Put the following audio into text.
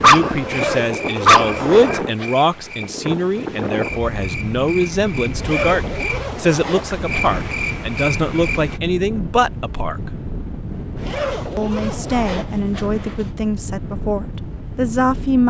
New Creature says it is all woods and rocks and scenery and therefore has no resemblance to a garden. It says it looks like a park and does not look like anything but a park. All may stay and enjoy the good things set before it. The Zafi